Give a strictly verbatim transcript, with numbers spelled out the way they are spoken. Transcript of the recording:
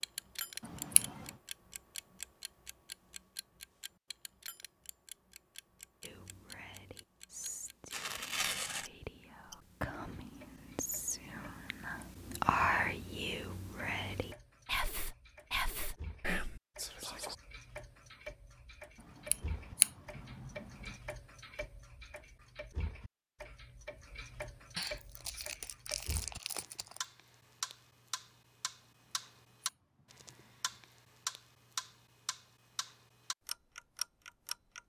Ready Radio coming soon. Are you ready? F F M.